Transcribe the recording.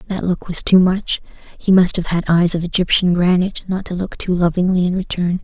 That look was too much. He must have had eyes of Egyptian granite not to look too lovingly in return.